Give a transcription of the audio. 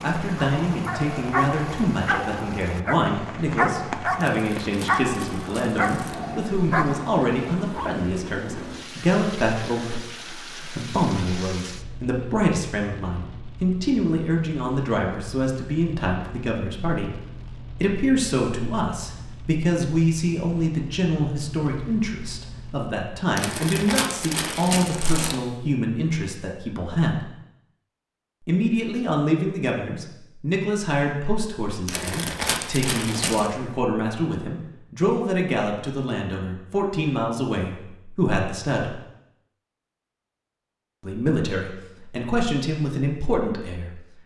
After dining and taking rather too much of the Hungarian wine, Nicholas, having exchanged kisses with the landowner, with whom he was already on the friendliest terms, galloped back over the abominable roads in the brightest frame of mind, continually urging on the driver so as to be in time for the governor's party. It appears so to us, because we see only the general historic interest of that time and do not see all the personal human interest that people had. Immediately on leaving the governor's, Nicholas hired post horses and, taking his squadron quartermaster with him, drove at a gallop to the landowner 14 miles away, who had the stud. Military, and questioned him with an important air,